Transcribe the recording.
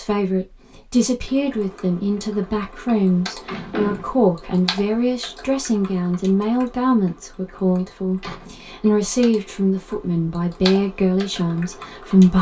favourite, disappeared with them into the back rooms, where a cork and various dressing gowns and male garments were called for, and received from the footman by bare girlish arms from